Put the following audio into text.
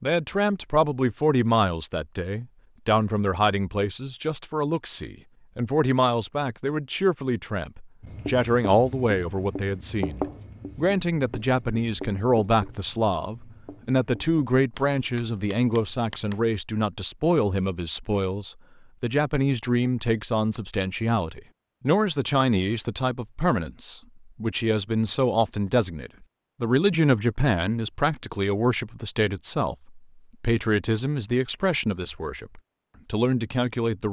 They had tramped probably 40 miles that day, down from their hiding places just for a look-see, and 40 miles back they would cheerfully tramp, chattering all the way over what they had seen. Granting that the Japanese can hurl back the Slav, and that the two great branches of the Anglo-Saxon race do not despoil him of his spoils, the Japanese dream takes on substantiality. Nor is the Chinese the type of permanence, which he has been so often designated. The religion of Japan is practically a worship of the state itself. Patriotism is the expression of this worship. To learn to calculate the